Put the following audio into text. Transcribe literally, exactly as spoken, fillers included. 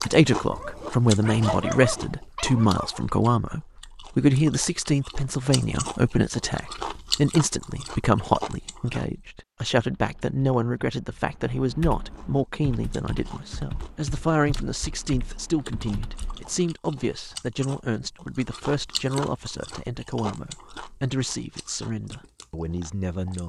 At eight o'clock, from where the main body rested, two miles from Coamo, we could hear the sixteenth Pennsylvania open its attack, and instantly become hotly engaged. I shouted back that no one regretted the fact that he was not, more keenly than I did myself. As the firing from the sixteenth still continued, it seemed obvious that General Ernst would be the first general officer to enter Coamo, and to receive its surrender. When is never known.